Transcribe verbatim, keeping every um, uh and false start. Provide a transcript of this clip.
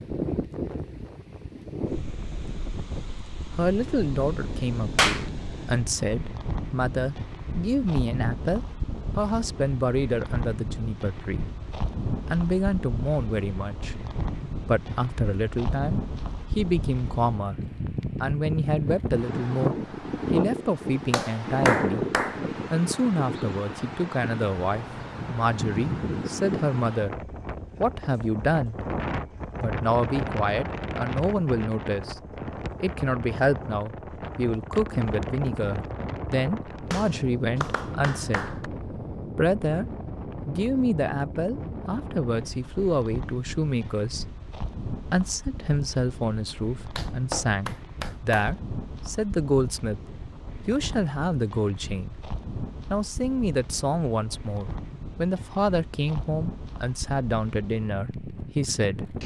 Her little daughter came up to her and said, "Mother, give me an apple." Her husband buried her under the juniper tree and began to mourn very much. But after a little time, he became calmer, and when he had wept a little more, he left off weeping entirely, and soon afterwards he took another wife. "Marjorie," said her mother, "what have you done? But now be quiet, and no one will notice. It cannot be helped now. We will cook him with vinegar." Then Marjorie went and said, "Brother, give me the apple." Afterwards he flew away to a shoemaker's and set himself on his roof and sang. "There," said the goldsmith, "you shall have the gold chain. Now sing me that song once more." When the father came home and sat down to dinner, he said,